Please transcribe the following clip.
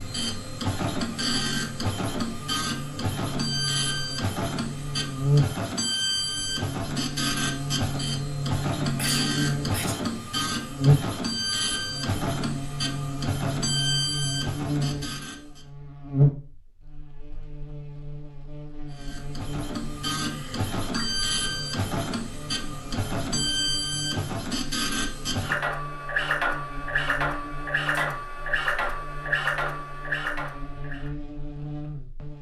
(no speech)